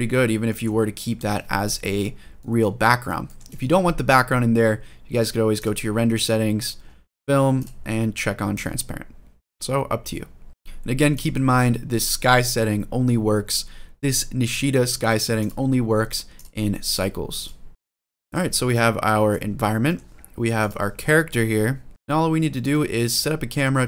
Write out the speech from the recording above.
good even if you were to keep that as a real background. If you don't want the background in there, you guys could always go to your render settings, film, and check on transparent. So up to you. And again, keep in mind this sky setting only works, this Nishida sky setting only works in cycles. All right, so we have our environment, we have our character here. And all we need to do is set up a camera